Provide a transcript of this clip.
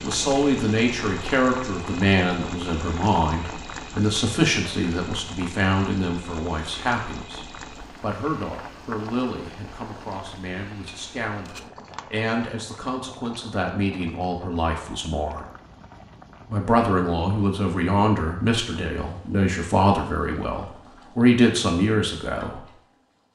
was solely the nature and character of the man that was in her mind, and the sufficiency that was to be found in them for a wife's happiness. But her daughter, her Lily, had come across a man who was a scoundrel, and as the consequence of that meeting, all her life was marred. My brother-in-law, who lives over yonder, Mr. Dale, knows your father very well, where he did some years ago.